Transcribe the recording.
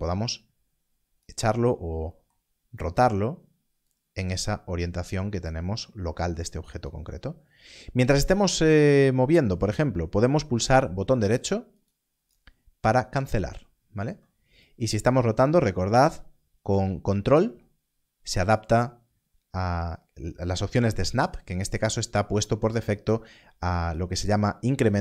podamos echarlo o rotarlo en esa orientación que tenemos local de este objeto concreto. Mientras estemos moviendo, por ejemplo, podemos pulsar botón derecho para cancelar, ¿vale? Y si estamos rotando, recordad, con control se adapta a las opciones de snap, que en este caso está puesto por defecto a lo que se llama incremento